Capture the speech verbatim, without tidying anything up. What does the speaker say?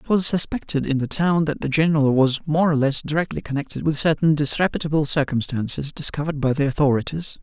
It was suspected in the town that the general was more or less directly connected with certain disreputable circumstances discovered by the authorities.